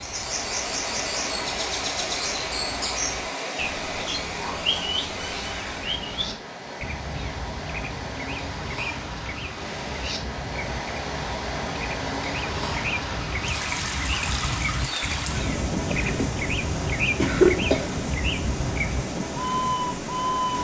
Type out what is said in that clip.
(no speech)